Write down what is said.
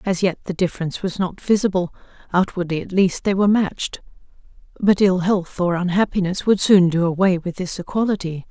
As yet the difference was not visible. Outwardly at least they were matched. But ill health or unhappiness would soon do away with this equality.